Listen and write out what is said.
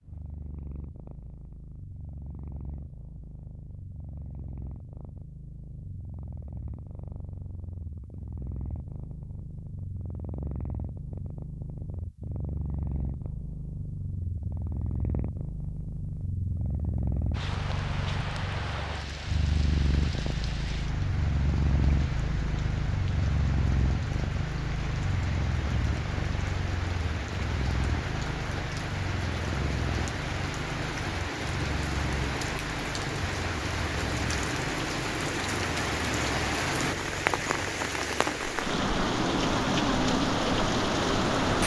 (no speech)